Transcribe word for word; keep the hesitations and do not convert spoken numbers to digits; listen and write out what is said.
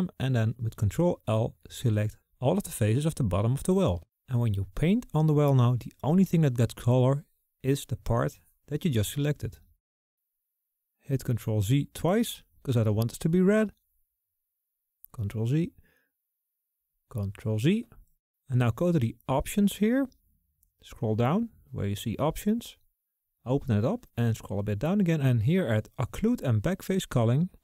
and then with control L select all of the faces of the bottom of the well. And when you paint on the well now, the only thing that gets color is the part that you just selected. Hit control Z twice, because I don't want this to be red. control Z, control Z. And now go to the options here, scroll down where you see options, open it up and scroll a bit down again. And here at occlude and backface culling,